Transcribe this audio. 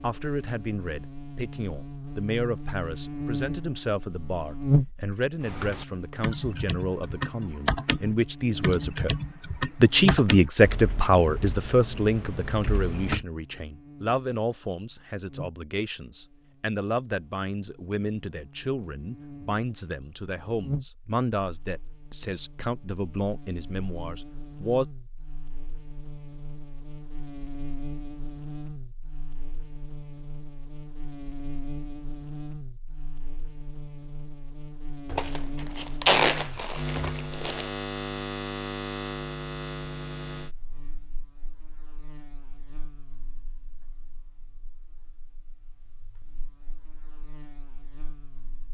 After it had been read, Pétion, the mayor of Paris, presented himself at the bar and read an address from the Council General of the Commune, in which these words occurred. The chief of the executive power is the first link of the counter-revolutionary chain. Love in all forms has its obligations, and the love that binds women to their children binds them to their homes. Mandat's debt, says Count de Vaublanc in his memoirs, was